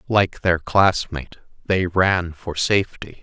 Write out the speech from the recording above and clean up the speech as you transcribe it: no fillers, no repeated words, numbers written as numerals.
Like their classmate, they ran for safety.